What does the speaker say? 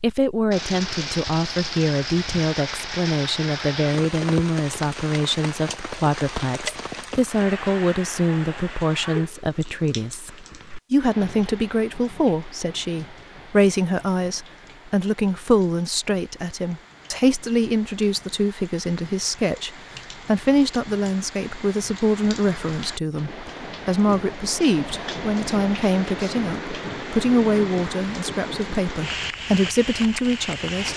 If it were attempted to offer here a detailed explanation of the varied and numerous operations of the quadruplex, this article would assume the proportions of a treatise. "You had nothing to be grateful for," said she, raising her eyes and looking full and straight at him, hastily introduced the two figures into his sketch, and finished up the landscape with a subordinate reference to them, as Margaret perceived when the time came for getting up, putting away water and scraps of paper, and exhibiting to each other their